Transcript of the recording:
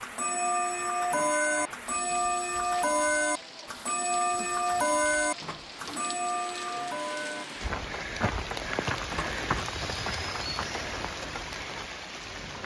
(no speech)